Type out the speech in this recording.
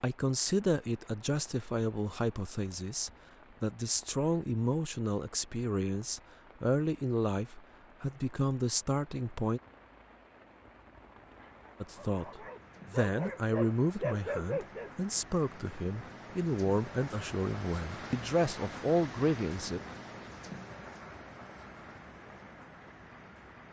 I consider it a justifiable hypothesis that the strong emotional experience early in life had become the starting point of thought. Then I removed my hand and spoke to him in a warm and assuring way. The redress of all grievances